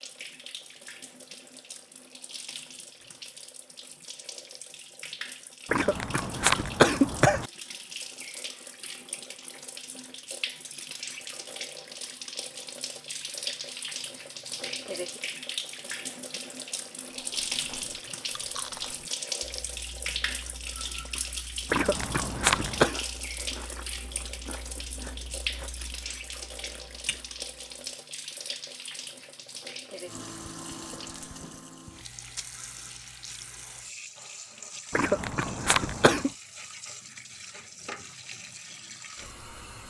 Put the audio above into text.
(no speech)